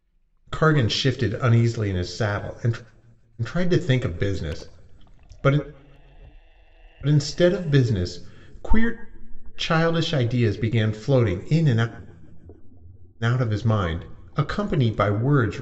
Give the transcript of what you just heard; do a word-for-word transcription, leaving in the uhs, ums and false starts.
Cargan shifted uneasily in his saddle and, and tried to think of business. But, in, but instead of business, queer childish ideas began floating in and out, out of his mind, accompanied by words